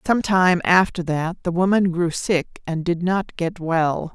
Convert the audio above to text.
Some time after that the woman grew sick and did not get well.